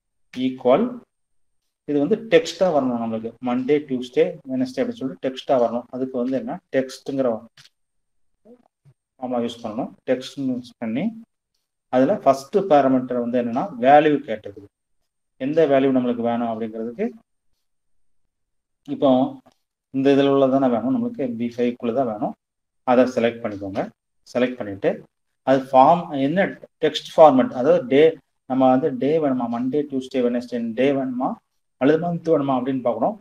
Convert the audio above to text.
Equal இது வந்து டெக்ஸ்ட்டாக வரணும் நம்மளுக்கு மண்டே டியூஸ்டே வெனஸ்டே அப்படின்னு சொல்லிட்டு டெக்ஸ்ட்டாக வரணும். அதுக்கு வந்து என்ன டெக்ஸ்ட்டுங்கிற ஆமாம் யூஸ் பண்ணணும். டெக்ஸ்ட்னு யூஸ் பண்ணி அதில் ஃபஸ்ட்டு பேராமீட்டர் வந்து என்னென்னா வேல்யூ கேட்டது. எந்த வேல்யூ நம்மளுக்கு வேணும் அப்படிங்கிறதுக்கு இப்போ இந்த இதில் உள்ளதானே வேணும் நம்மளுக்கு B5க்குள்ளே தான் வேணும். அதை செலக்ட் பண்ணிக்கோங்க. செலக்ட் பண்ணிவிட்டு அது ஃபார்ம் என்ன டெக்ஸ்ட் ஃபார்மெட், அதாவது டே நம்ம வந்து டே வேணுமா, மண்டே டியூஸ்டே வெனஸ்டே டே வேணுமா அல்லது மந்த் வேணுமா அப்படின்னு பார்க்கணும்.